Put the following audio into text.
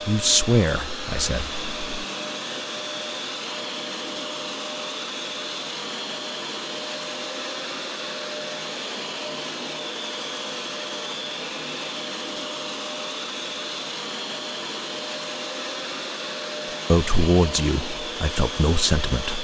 You swear, I said. Go towards you, I felt no sentiment.